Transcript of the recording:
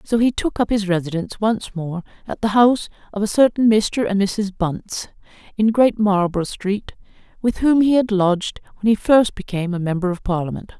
So he took up his residence once more at the house of a certain Mr. and Mrs. Bunce, in Great Marlborough Street, with whom he had lodged when he first became a Member of Parliament.